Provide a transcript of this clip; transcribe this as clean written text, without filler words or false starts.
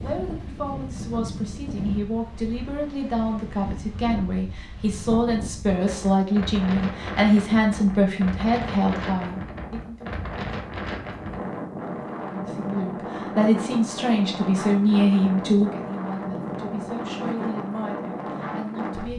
While the performance was proceeding, he walked deliberately down the coveted gangway, his sword and spurs slightly jingling, and his handsome perfumed head held high. That it seemed strange to be so near him, to look at him like that, to be so sure he admired him, and not to be